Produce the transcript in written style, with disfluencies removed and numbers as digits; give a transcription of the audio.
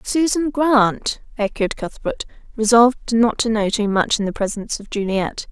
"Susan Grant," echoed Cuthbert, resolved not to know too much in the presence of Juliet.